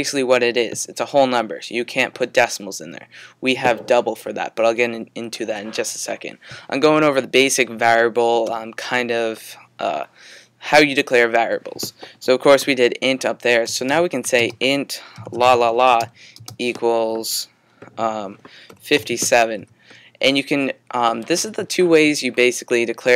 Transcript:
basically what it is. It's a whole number, so you can't put decimals in there. We have double for that, but I'll get into that in just a second. I'm going over the basic variable how you declare variables. So of course we did int up there, so now we can say int la equals 57, and you can this is the two ways you basically declare